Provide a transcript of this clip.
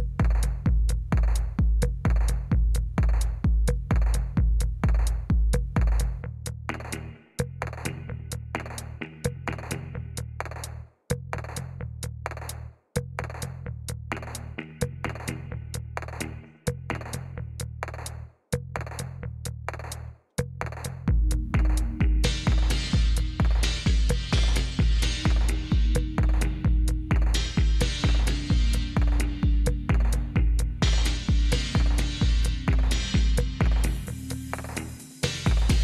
(no speech)